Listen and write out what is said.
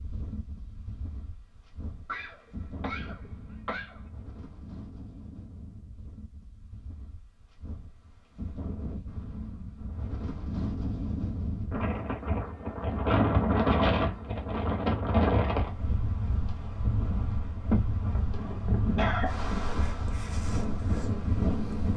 (no speech)